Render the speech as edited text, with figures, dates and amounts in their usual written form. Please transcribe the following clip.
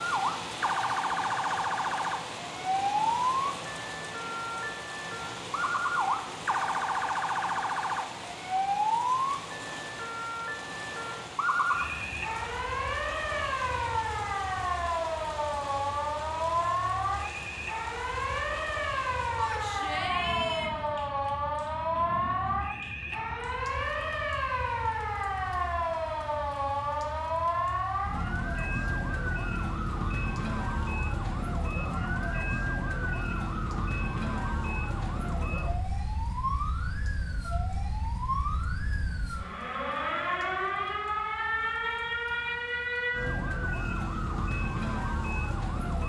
(no speech)